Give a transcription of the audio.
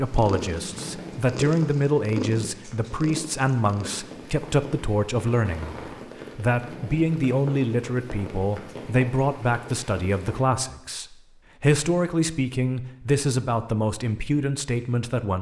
apologists that during the Middle Ages the priests and monks kept up the torch of learning, that being the only literate people, they brought back the study of the classics. Historically speaking, this is about the most impudent statement that one